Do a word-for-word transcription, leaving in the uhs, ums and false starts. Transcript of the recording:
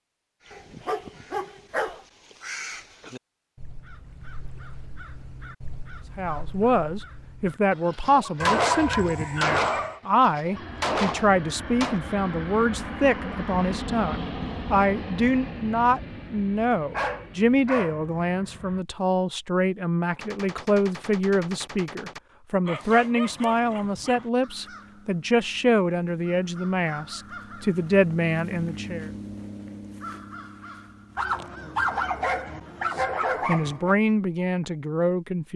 House was, if that were possible, accentuated now. I, he tried to speak and found the words thick upon his tongue. I do not know. Jimmie Dale glanced from the tall, straight, immaculately clothed figure of the speaker, from the threatening smile on the set lips that just showed under the edge of the mask, to the dead man in the chair. And his brain began to grow confused.